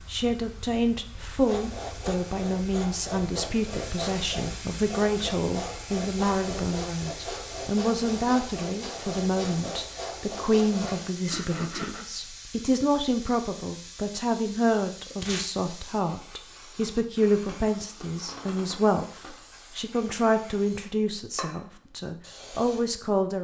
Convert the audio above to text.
She had obtained full, though by no means undisputed possession of the great hall in the Marylebone Road, and was undoubtedly, for the moment, the queen of the Disabilities. It is not improbable that having heard of his soft heart, his peculiar propensities, and his wealth, she contrived to introduce herself, always called her